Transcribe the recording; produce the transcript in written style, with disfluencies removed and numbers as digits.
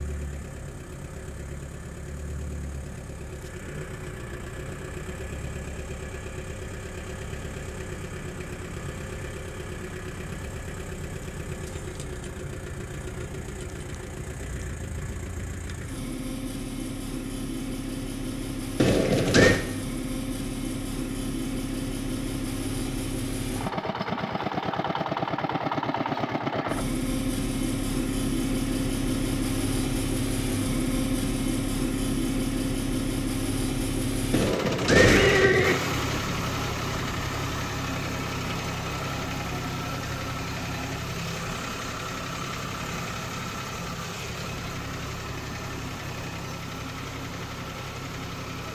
(no speech)